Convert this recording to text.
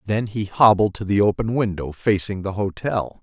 Then he hobbled to the open window facing the hotel.